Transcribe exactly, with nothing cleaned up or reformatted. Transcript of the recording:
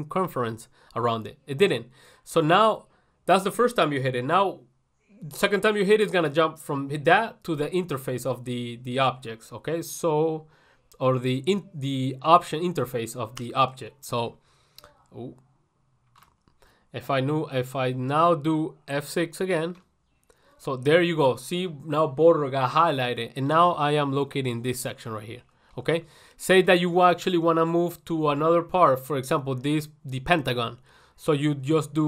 conference around it. It didn't. So now that's the first time you hit it. Now, second time you hit it, it's gonna jump from that to the interface of the the objects. Okay, so or the in the option interface of the object. So ooh, if I knew if I now do F six again, so there you go. See, now border got highlighted, and now I am located in this section right here. Okay, say that you actually want to move to another part, for example, this the pentagon. So you just do